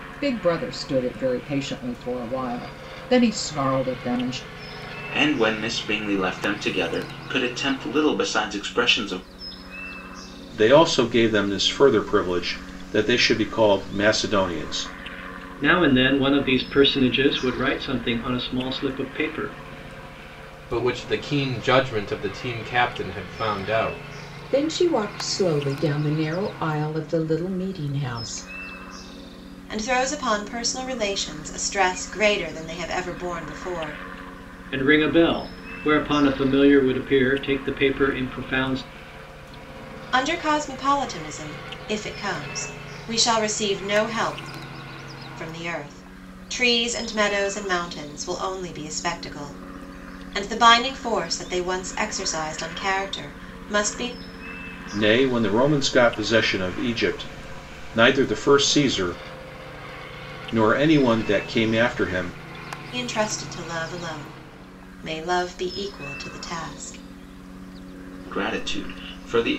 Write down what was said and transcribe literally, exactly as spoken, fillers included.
Big Brother stood it very patiently for a while. Then he snarled at them and... Sh and when Miss Bingley left them together, could attempt little besides expressions of... They also gave them this further privilege, that they should be called Macedonians. Now and then one of these personages would write something on a small slip of paper, but which the keen judgment of the team captain had found out. Then she walked slowly down the narrow aisle of the little meeting house, and throws upon personal relations a stress greater than they have ever borne before, and ring a bell, whereupon a familiar would appear, take the paper in profound... Under cosmopolitanism, if it comes, we shall receive no help from the earth. Trees and meadows and mountains will only be a spectacle, and the binding force that they once exercised on character must be... Nay, when the Romans got possession of Egypt, neither the first Caesar, nor anyone that came after him, be entrusted to love alone. May love be equal to the task. Gratitude for the